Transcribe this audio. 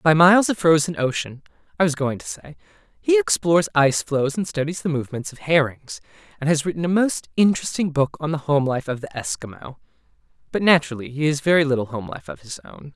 By miles of frozen ocean, I was going to say, he explores ice floes and studies the movements of herrings, and has written a most interesting book on the home life of the Eskimo. But naturally, he has very little home life of his own.